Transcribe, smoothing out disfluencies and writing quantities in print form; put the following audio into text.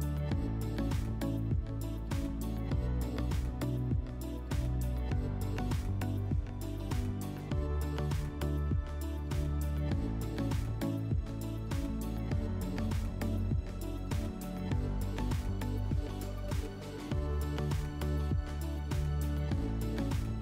(no speech)